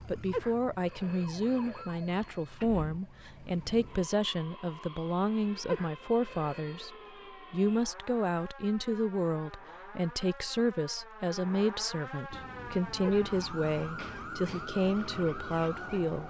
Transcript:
But before I can resume my natural form and take possession of the belongings of my forefathers, you must go out into the world and take service as a maidservant," continued his way till he came to a ploughed field.